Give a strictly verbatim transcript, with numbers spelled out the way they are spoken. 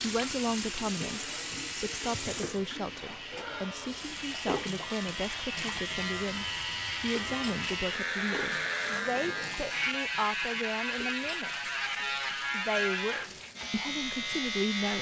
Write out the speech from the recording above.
He went along the promenade, but stopped at the first shelter, and seating himself in the corner best protected from the wind, he examined the book at leisure. "They'd pick me up again in a minute, they would." And having considerably narrowed